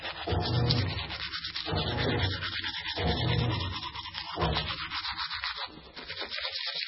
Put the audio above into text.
(no speech)